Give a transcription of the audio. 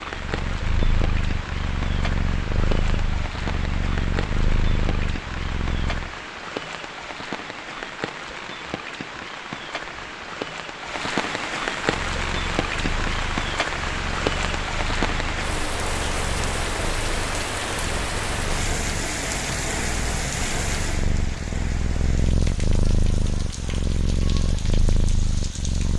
(no speech)